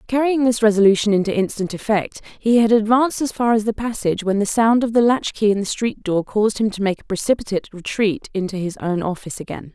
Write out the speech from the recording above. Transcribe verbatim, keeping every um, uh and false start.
Carrying this resolution into instant effect, he had advanced as far as the passage when the sound of the latchkey in the street door caused him to make a precipitate retreat into his own office again.